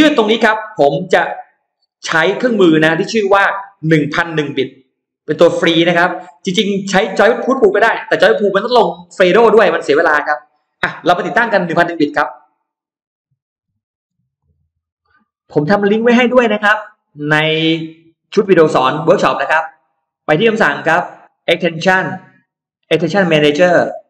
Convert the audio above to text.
ยืดตรงนี้ครับผมจะใช้เครื่องมือนะที่ชื่อว่า 1,001 บิตเป็นตัวฟรีนะครับจริงๆใช้จอยพูดปูก็ได้แต่จอยพูมันต้องลงเฟรโดด้วยมันเสียเวลาครับเราไปติดตั้งกัน 1,001 บิตครับผมทำลิงก์ไว้ให้ด้วยนะครับในชุดวิดีโอสอนเวิร์กช็อปนะครับไปที่คำสั่งครับ extension manager